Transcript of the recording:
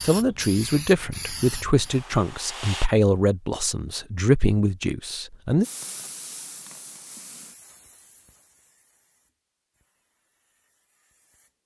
Some of the trees were different, with twisted trunks and pale red blossoms dripping with juice. And